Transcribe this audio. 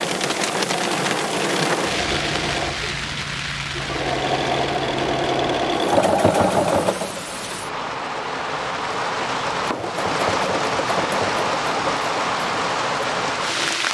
(no speech)